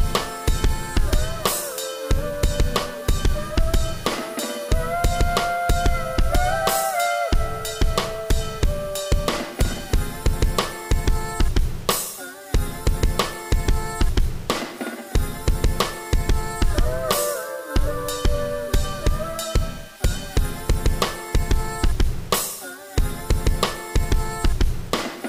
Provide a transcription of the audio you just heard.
(no speech)